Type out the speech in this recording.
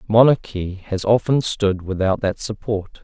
Monarchy has often stood without that support.